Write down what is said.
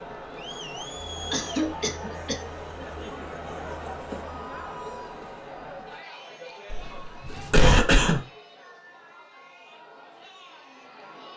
(no speech)